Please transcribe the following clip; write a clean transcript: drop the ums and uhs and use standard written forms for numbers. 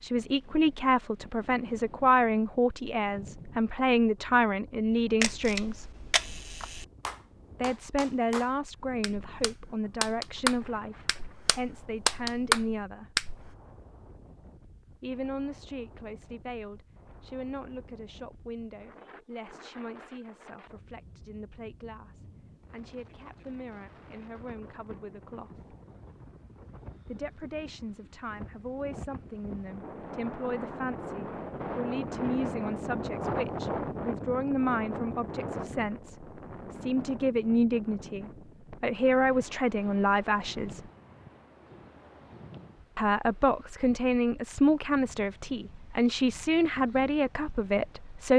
she was equally careful to prevent his acquiring haughty airs and playing the tyrant in leading strings. They had spent their last grain of hope on the direction of life, hence they turned in the other. Even on the street closely veiled, she would not look at a shop window, lest she might see herself reflected in the plate glass, and she had kept the mirror in her room covered with a cloth. The depredations of time have always something in them to employ the fancy, or lead to musing on subjects which, withdrawing the mind from objects of sense, seemed to give it new dignity. But here I was treading on live ashes. A box containing a small canister of tea, and she soon had ready a cup of it, so